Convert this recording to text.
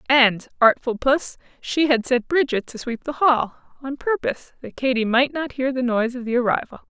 And, artful puss, she had set Bridget to sweep the hall, on purpose that Katy might not hear the noise of the arrival.